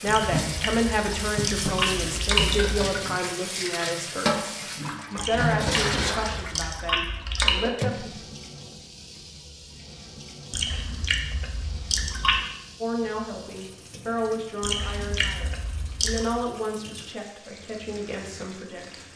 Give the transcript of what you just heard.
Now then, come and have a turn at your pony and spend a good deal of time looking at his fur. You'd better ask me some questions about them and lift up the horn now helping. The barrel was drawn higher and higher, and then all at once was checked by catching against some projectile.